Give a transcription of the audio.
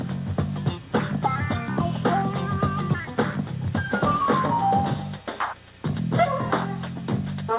(no speech)